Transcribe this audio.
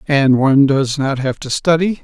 and one does not have to study.